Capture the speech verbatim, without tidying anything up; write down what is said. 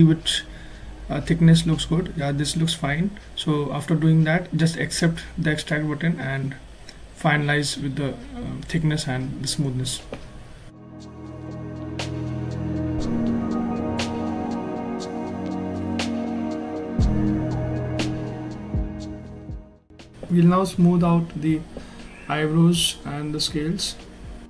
which uh, thickness looks good. Yeah, this looks fine. So after doing that, just accept the extract button and finalize with the uh, thickness and the smoothness. We'll now smooth out the eyebrows and the scales.